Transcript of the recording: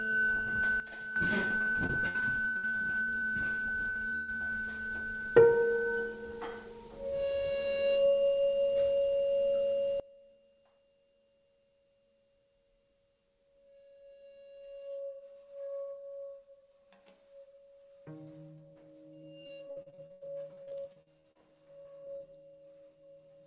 (no speech)